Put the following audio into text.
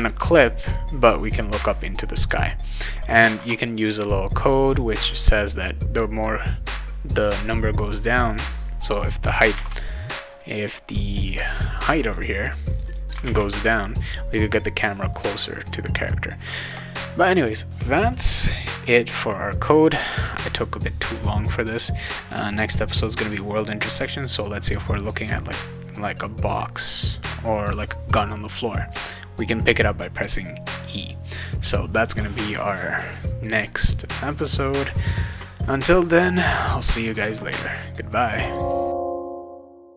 a clip, but we can look up into the sky, and you can use a little code which says that the more the number goes down, so if the height over here goes down, we could get the camera closer to the character. But anyways, that's it for our code. I took a bit too long for this. Next episode is going to be world intersection, so let's see if we're looking at like a box or like a gun on the floor. We can pick it up by pressing E. So that's going to be our next episode. Until then, I'll see you guys later. Goodbye.